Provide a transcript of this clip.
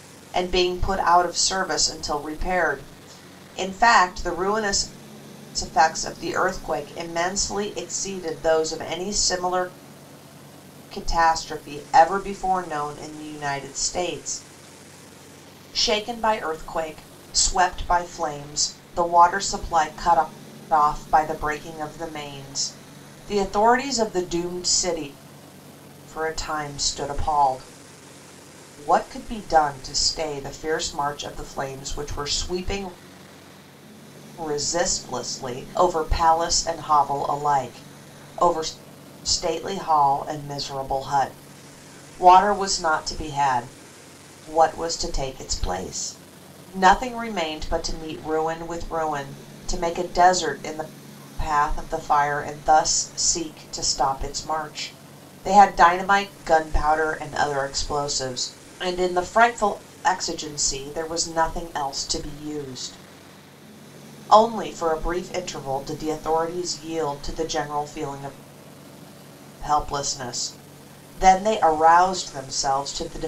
and being put out of service until repaired. In fact, the ruinous effects of the earthquake immensely exceeded those of any similar catastrophe ever before known in the United States. Shaken by earthquake, swept by flames, the water supply cut off by the breaking of the mains, the authorities of the doomed city for a time stood appalled. What could be done to stay the fierce march of the flames which were sweeping resistlessly over palace and hovel alike, over stately hall and miserable hut? Water was not to be had. What was to take its place? Nothing remained but to meet ruin with ruin, to make a desert in the path of the fire and thus seek to stop its march. They had dynamite, gunpowder, and other explosives, and in the frightful exigency there was nothing else to be used. Only for a brief interval did the authorities yield to the general feeling of helplessness. Then they aroused themselves to the